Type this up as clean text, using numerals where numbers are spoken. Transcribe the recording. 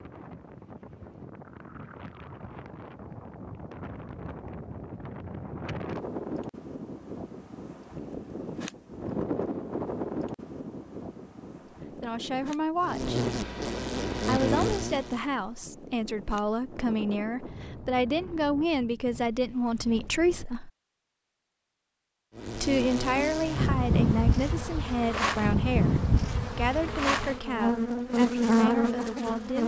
Then I'll show her my watch." "I was almost at the house," answered Paula, coming nearer, "but I didn't go in because I didn't want to meet Teresa." To entirely hide a magnificent head of brown hair, gathered beneath her cap after the manner of the Walden